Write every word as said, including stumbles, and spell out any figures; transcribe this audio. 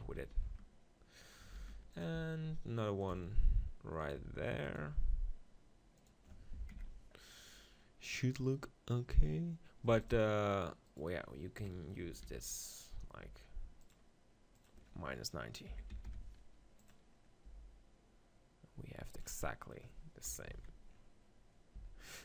with it. And another one right there. Should look okay, but uh, well, yeah, you can use this like minus ninety. We have exactly the same.